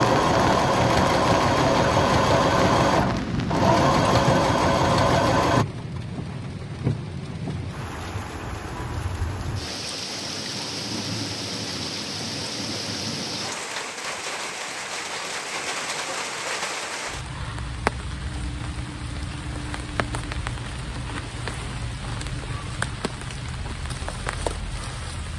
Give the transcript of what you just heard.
(no speech)